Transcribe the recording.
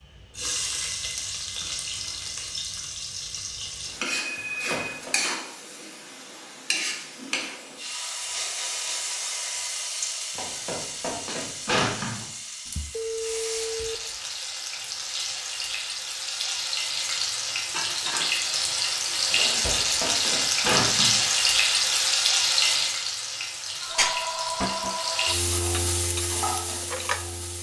(no speech)